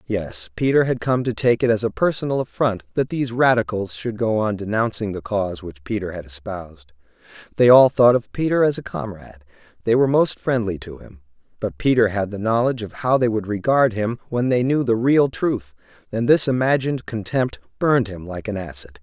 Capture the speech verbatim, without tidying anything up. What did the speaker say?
Yes, Peter had come to take it as a personal affront that these radicals should go on denouncing the cause which Peter had espoused. They all thought of Peter as a comrade. They were most friendly to him. But Peter had the knowledge of how they would regard him when they knew the real truth, and this imagined contempt burned him like an acid.